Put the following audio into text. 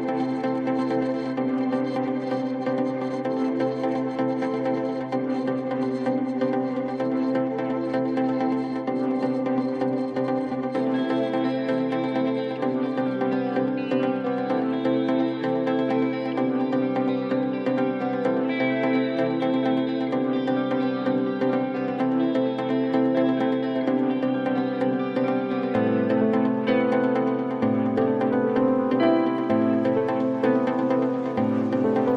(no speech)